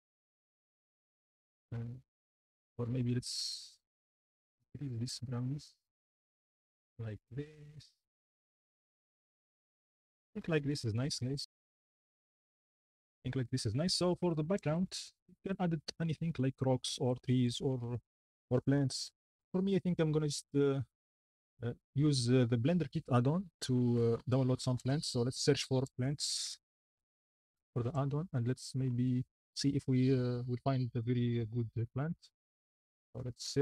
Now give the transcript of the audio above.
Or maybe let's increase this brownness like this. I think like this is nice, guys. I think like this is nice. So for the background, you can add anything like rocks or trees or plants. For me, I think I'm gonna just use the Blender Kit add-on to download some plants. So let's search for plants for the add-on, and let's maybe see if we will find a very good plant. So let's